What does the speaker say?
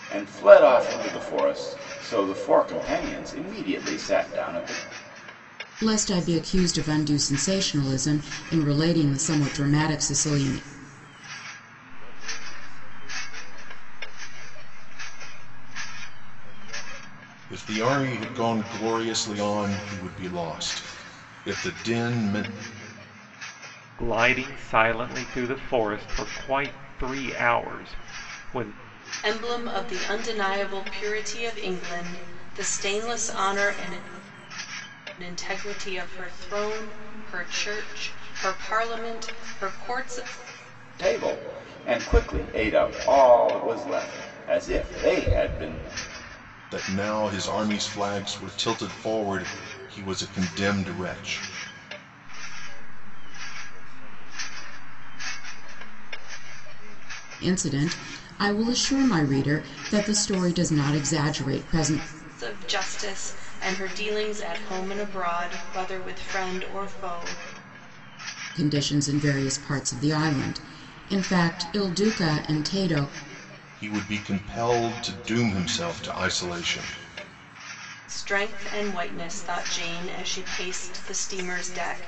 and fled off into the forest, so the 4 companions immediately sat down at the... Lest I be accused of undue sensationalism in relating the somewhat dramatic Sicilian... If the army had gone gloriously on, he would be lost. If the din meant... Gliding silently through the forest for quite 3 hours, when... Emblem of the undeniable purity of England, the stainless honor and integrity of her throne, her church, her parliament, her courts... table, and quickly ate up all that was left, as if they had been... That now his army's flags were tilted forward, he was a condemned wretch. Incident, I will assure my reader that the story does not exaggerate present of justice and her dealings at home and abroad, whether with friend or foe. Conditions in various parts of the island. In fact, Il Duca and Tato... He would be compelled to doom himself to isolation. Strength and whiteness, thought Jane as she paced the steamer's deck.